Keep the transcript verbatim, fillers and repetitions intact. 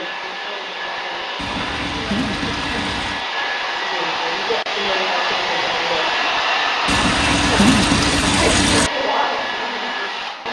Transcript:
(no speech)